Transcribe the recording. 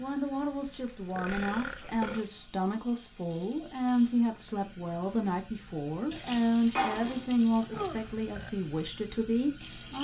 When the water was just warm enough and his stomach was full and he had slept well the night before and everything was exactly as he wished it to be,